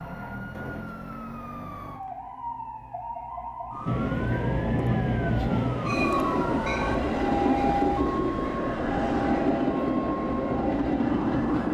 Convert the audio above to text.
(no speech)